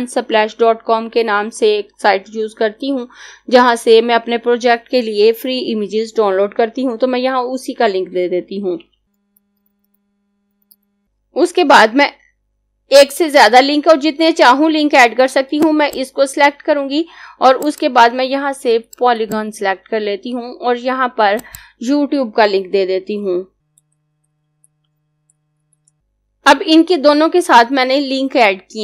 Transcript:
unsplash.com के नाम से एक साइट यूज़ करती हूँ जहाँ से मैं अपने प्रोजेक्ट के लिए फ्री इमेजेस डाउनलोड करती हूँ। तो मैं यहाँ उसी का लिंक दे देती हूँ। उसके बाद मैं एक से ज़्यादा लिंक और जितने चाहूँ लिंक ऐड कर सकती हूँ। मैं इसको सिलेक्ट करूँगी और उसके बाद मैं यहाँ से पॉलीगॉन सिलेक्ट कर लेती हूँ और यहाँ पर YouTube का लिंक दे देती हूँ। अब इनके दोनों के साथ मैंने लिंक ऐड किए